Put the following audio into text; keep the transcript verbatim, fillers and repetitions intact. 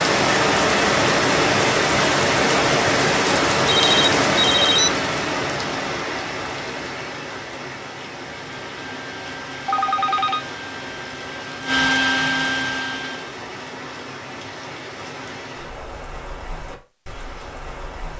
(no speech)